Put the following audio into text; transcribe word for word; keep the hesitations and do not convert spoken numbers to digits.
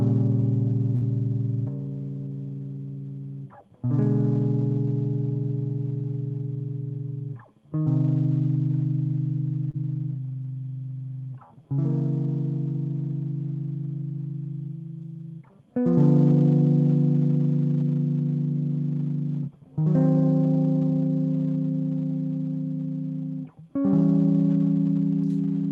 (no speech)